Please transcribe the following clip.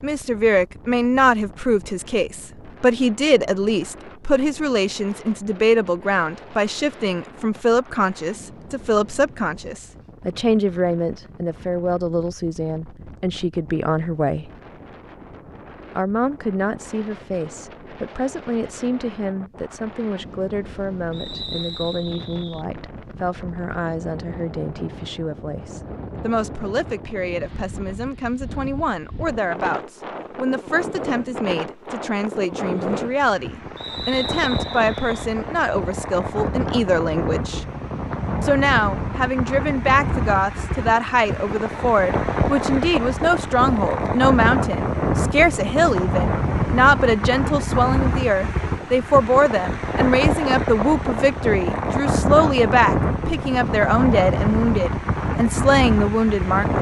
Mr. Viereck may not have proved his case, but he did at least put his relations into debatable ground by shifting from Philip conscious to Philip subconscious. A change of raiment and a farewell to little Suzanne, and she could be on her way. Armand could not see her face, but presently it seemed to him that something which glittered for a moment in the golden evening light fell from her eyes onto her dainty fichu of lace. The most prolific period of pessimism comes at 21, or thereabouts, when the first attempt is made to translate dreams into reality, an attempt by a person not over-skillful in either language. So now, having driven back the Goths to that height over the ford, which indeed was no stronghold, no mountain, scarce a hill even, not but a gentle swelling of the earth, they forbore them, and raising up the whoop of victory, drew slowly aback, picking up their own dead and wounded, and slaying the wounded markers.